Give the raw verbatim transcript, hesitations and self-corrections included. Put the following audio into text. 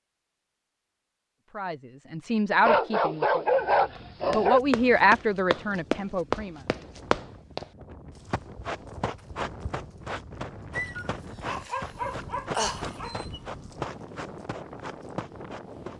Prizes and seems out of keeping with what but what we hear after the return of Tempo Prima.